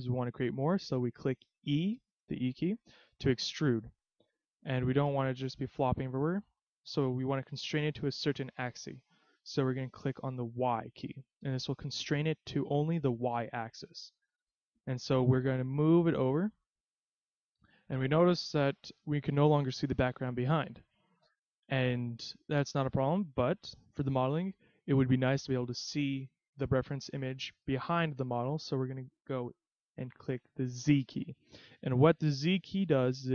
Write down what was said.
We want to create more, so we click E, the E key, to extrude. And we don't want to just be flopping everywhere, so we want to constrain it to a certain axis. So we're going to click on the Y key, and this will constrain it to only the Y axis. And so we're going to move it over, and we notice that we can no longer see the background behind. And that's not a problem, but for the modeling, it would be nice to be able to see the reference image behind the model. So we're going to go and click the Z key. And what the Z key does